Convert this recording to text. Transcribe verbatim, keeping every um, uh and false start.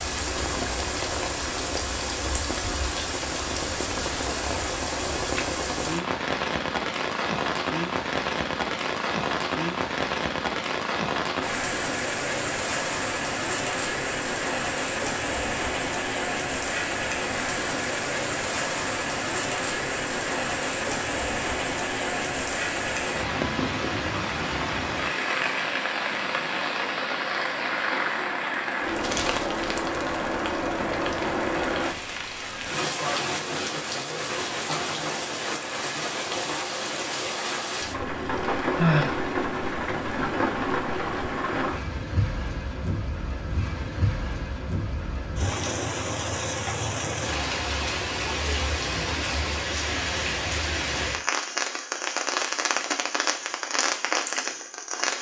(no speech)